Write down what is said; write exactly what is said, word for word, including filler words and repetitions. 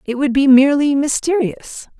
It would be merely mysterious.